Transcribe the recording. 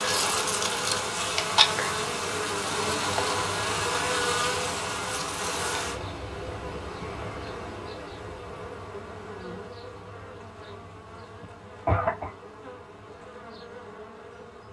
(no speech)